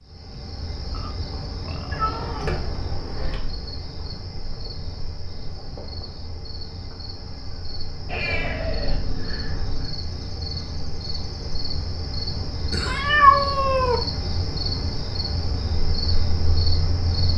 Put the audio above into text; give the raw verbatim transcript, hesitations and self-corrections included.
(no speech)